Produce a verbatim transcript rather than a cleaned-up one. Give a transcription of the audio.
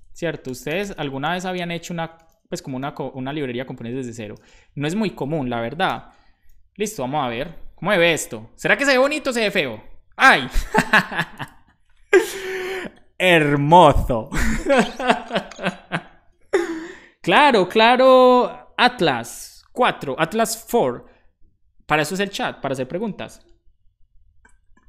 ¿cierto? Ustedes alguna vez habían hecho una, pues como una, una librería de componentes desde cero. No es muy común, la verdad. Listo, vamos a ver. ¿Cómo se ve esto? ¿Será que se ve bonito o se ve feo? ¡Ay! Hermoso. Claro, claro. Atlas cuatro, Atlas cuatro. Para eso es el chat, para hacer preguntas.